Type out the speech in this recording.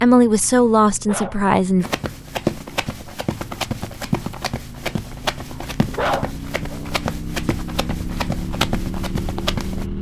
Emily was so lost in surprise and...